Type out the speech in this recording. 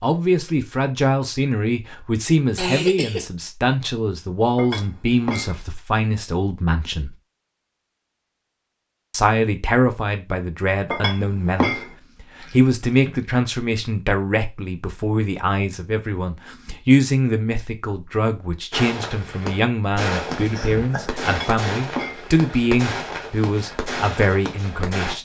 Obviously fragile scenery would seem as heavy and substantial as the walls and beams of the finest old mansion. Society terrified by the dread unknown menace. He was to make the transformation directly before the eyes of everyone, using the mythical drug which changed him from a young man of good appearance and family to the being who was a very incarnation